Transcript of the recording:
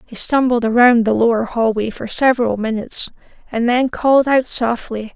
He stumbled around the lower hallway for several minutes, and then called out softly,